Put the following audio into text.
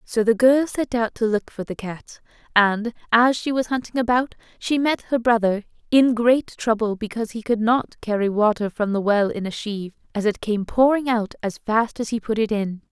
So the girl set out to look for the cat, and, as she was hunting about, she met her brother, in great trouble because he could not carry water from the well in a sheaf, as it came pouring out as fast as he put it in.